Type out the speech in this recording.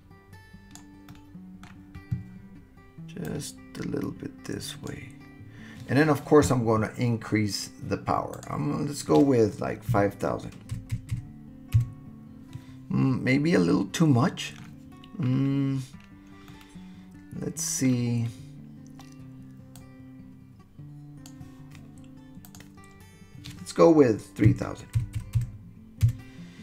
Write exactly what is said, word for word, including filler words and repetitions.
Just a little bit this way. And then of course I'm going to increase the power. I'm, let's go with like five thousand. Mm, maybe a little too much. Mm, let's see. Let's go with three thousand.